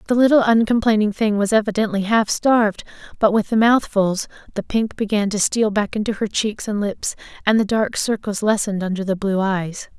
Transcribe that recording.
The little uncomplaining thing was evidently half-starved, but with the mouthfuls, the pink began to steal back into her cheeks and lips, and the dark circles lessened under the blue eyes.